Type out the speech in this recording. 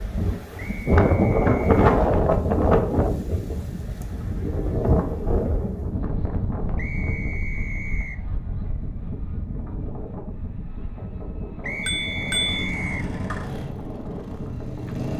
(no speech)